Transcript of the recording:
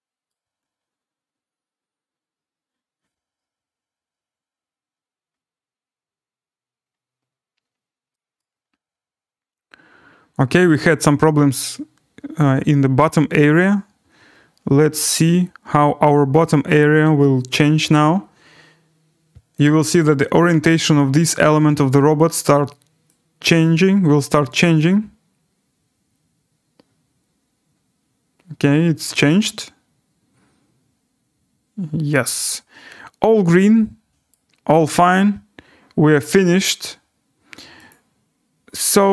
Okay, we had some problems in the bottom area. Let's see how our bottom area will change now. You will see that the orientation of this element of the robot will start changing. Okay, it's changed. Yes. All green, all fine. We are finished. So